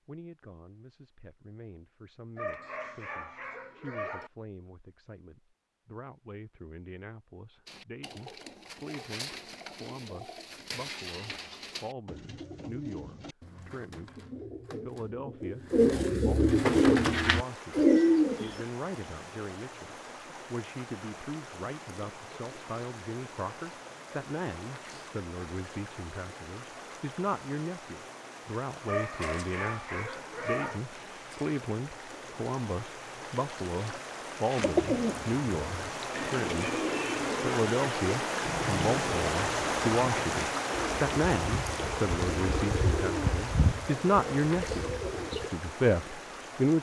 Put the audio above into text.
When he had gone, Mrs. Pett remained for some minutes thinking. She was aflame with excitement. The route lay through Indianapolis, Dayton, Cleveland, Columbus, Buffalo, Albany, New York, Trenton, Philadelphia, Baltimore, Washington. She had been right about Jerry Mitchell. Was she to be proved right about the self-styled Jimmy Crocker? That man, said Lord Wisbeach impassively, is not your nephew. The route lay through Indianapolis, Dayton, Cleveland, Columbus, Buffalo, Albany, New York, Trenton, Philadelphia, from Baltimore to Washington. That man, said Lord Wisbeach impassively, is not your nephew. To the theft, in which